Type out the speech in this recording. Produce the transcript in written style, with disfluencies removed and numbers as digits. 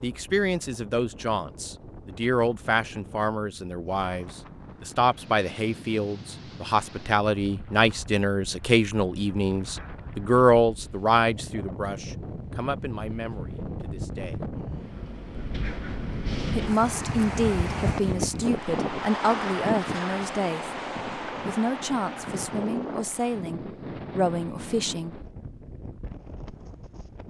The experiences of those jaunts, the dear old-fashioned farmers and their wives, the stops by the hayfields, the hospitality, nice dinners, occasional evenings, the girls, the rides through the brush, come up in my memory to this day. It must indeed have been a stupid and ugly earth in those days, with no chance for swimming or sailing, rowing or fishing.